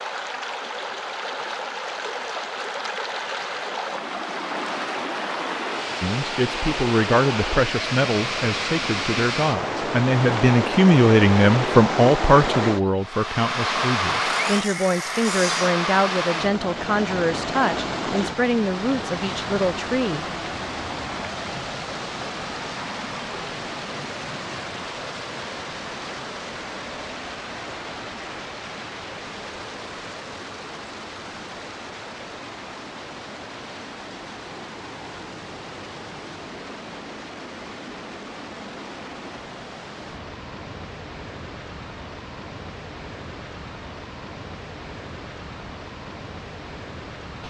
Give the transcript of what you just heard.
Its people regarded the precious metals as sacred to their gods, and they had been accumulating them from all parts of the world for countless ages. Winterbourne's fingers were endowed with a gentle conjurer's touch in spreading the roots of each little tree.